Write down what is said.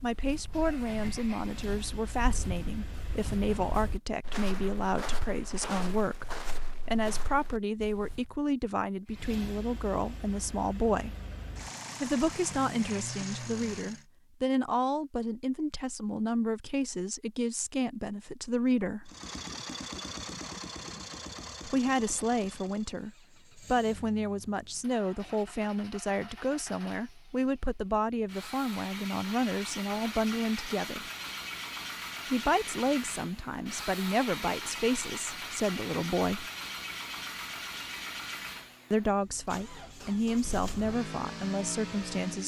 My pasteboard rams and monitors were fascinating, if a naval architect may be allowed to praise his own work, and as property they were equally divided between the little girl and the small boy. If the book is not interesting to the reader, then in all but an infinitesimal number of cases it gives scant benefit to the reader. We had a sleigh for winter, but if when there was much snow the whole family desired to go somewhere, we would put the body of the farm wagon on runners and all bundle in together. "He bites legs sometimes, but he never bites faces," said the little boy. Their dogs fight, and he himself never fought unless circumstances